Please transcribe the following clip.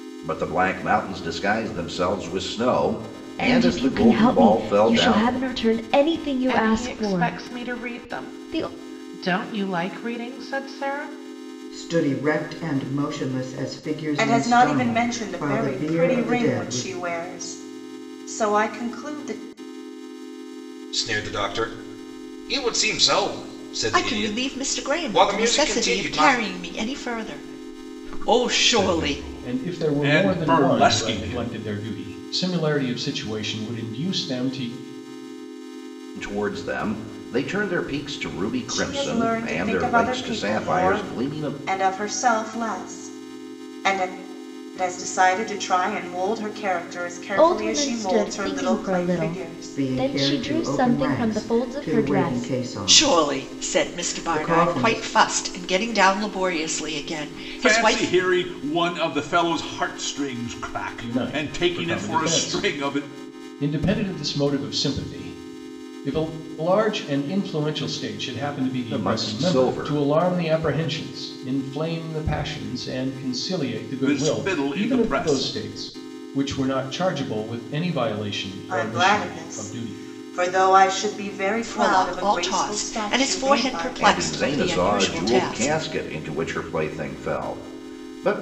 But the Black Mountains disguised themselves with snow, and as the golden ball fell down, you shall have in return anything you ask for. And he expects me to read them. Don't you like reading? Said Sarah. Stood erect and motionless as figures in stone, and has not even mentioned the very pretty ring which she wears. So I conclude that... Sneered the doctor. It would seem so, said the idiot. I can relieve Mr. Graham of the necessity of carrying me any further. Oh, surely. And if there were more than one who had neglected their duty, similarity of situation would induce them to... Towards them, they turned their peaks to ruby crimson and their lights to sapphires gleaming of... And of herself less. And has decided to try and mold her character as carefully as she molds her little clay figures. Then she drew something from the folds of her dress. Surely, said Mr. Barnard, quite fussed and getting down laboriously again. His wife hearing one of the fellow's heartstrings crack and taking it for a string of it. Independent of this motive of sympathy, if a large and influential state should happen to be the aggressive member, to alarm the apprehensions, inflame the passions, and conciliate the goodwill, even of those states which were not chargeable with any violation or omission of duty. For though I should be very proud of a graceful statue, and his forehead perplexed with the unusual task. Casket into which her plaything fell.